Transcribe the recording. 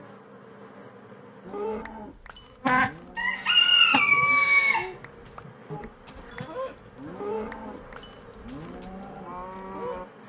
(no speech)